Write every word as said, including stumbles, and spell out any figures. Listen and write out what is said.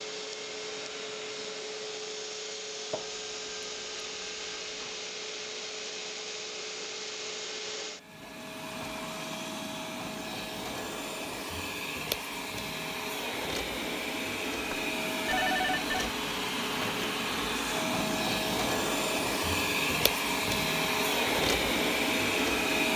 (no speech)